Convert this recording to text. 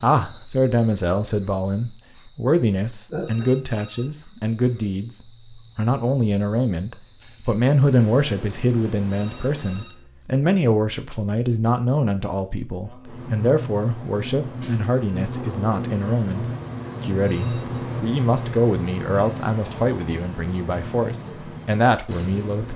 "Ah, fair damosel," said Balin, "worthiness and good tatches and good deeds are not only in a raiment, but manhood and worship is hid within man's person, and many a worshipful knight is not known unto all people, and therefore worship and hardiness is not in a raiment. Be ready, for ye must go with me, or else I must fight with you and bring you by force, and that were me loath to do."